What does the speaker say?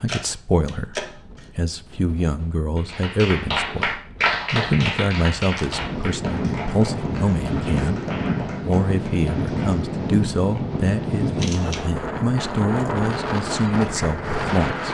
I could spoil her, as few young girls have ever been spoiled. I couldn't regard myself as personally repulsive, no man can, or if he ever comes to do so, that is vain of him. My story was consuming itself with flaws.